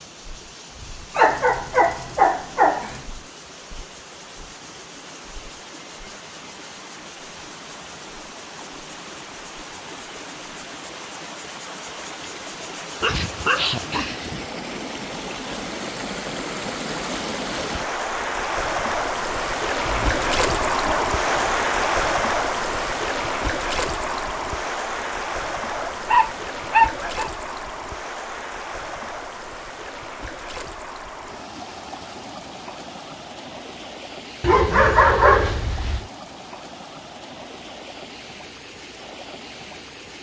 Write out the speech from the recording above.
(no speech)